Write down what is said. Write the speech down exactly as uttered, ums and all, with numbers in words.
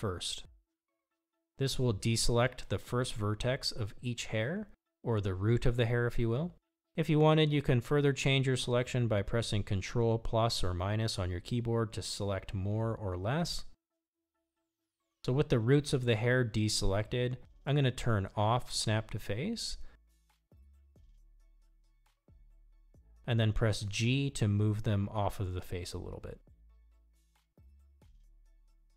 first. This will deselect the first vertex of each hair, or the root of the hair if you will. If you wanted, you can further change your selection by pressing Control plus or minus on your keyboard to select more or less. So with the roots of the hair deselected, I'm going to turn off Snap to Face, and then press G to move them off of the face a little bit.